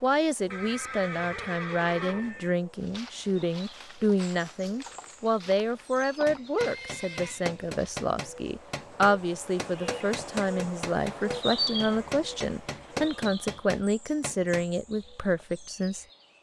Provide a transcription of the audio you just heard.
Why is it we spend our time riding, drinking, shooting, doing nothing, while they are forever at work, said Vasenka Veslovsky, obviously for the first time in his life reflecting on the question, and consequently considering it with perfect sincerity.